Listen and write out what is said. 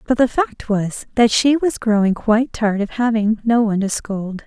But the fact was that she was growing quite tired of having no one to scold.